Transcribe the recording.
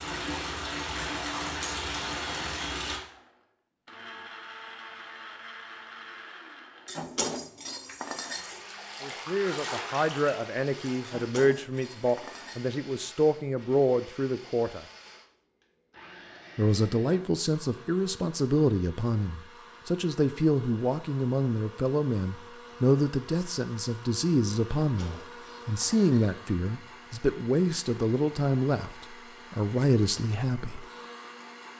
It was clear as that the Hydra of Anarchy had emerged from its box and that it was stalking abroad through the quarter. There was a delightful sense of irresponsibility upon him, such as they feel who, walking among their fellow men, know that the death sentence of disease is upon them, and seeing that fear is but waste of the little time left, are riotously happy.